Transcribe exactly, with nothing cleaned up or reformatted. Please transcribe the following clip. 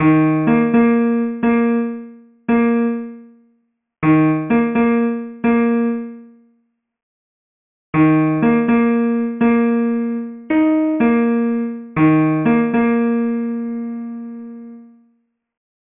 (no speech)